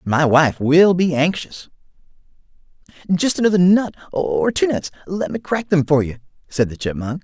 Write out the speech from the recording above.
My wife will be anxious." "Just another nut or 2 nuts. Let me crack them for you," said the Chipmunk.